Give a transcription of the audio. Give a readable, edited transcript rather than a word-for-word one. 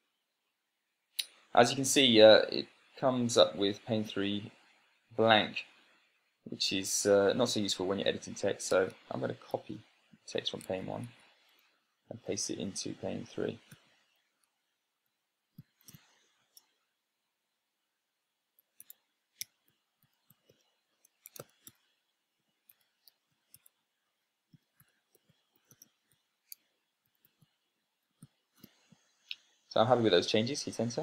As you can see, it comes up with pane 3 blank, which is not so useful when you're editing text. So I'm going to copy text from pane 1 and paste it into pane 3. So I'm happy with those changes. Hit enter.